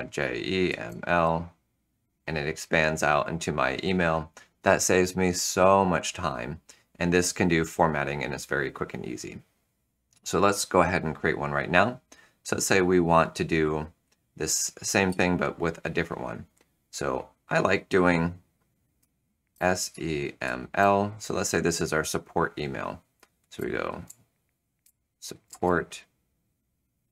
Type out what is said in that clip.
JEML, and it expands out into my email. That saves me so much time, and this can do formatting, and it's very quick and easy. So let's go ahead and create one right now. So let's say we want to do this same thing, but with a different one. So I like doing SEML. So let's say this is our support email. So we go support